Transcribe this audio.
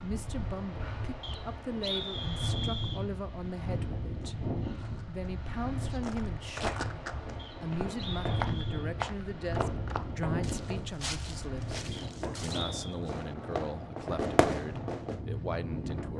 Mr. Bumble picked up the ladle and struck Oliver on the head with it. Then he pounced on him and shook him. A muted mutter from the direction of the desk dried speech on Vicky's lips. Between us and the woman and girl, a cleft appeared. It widened into a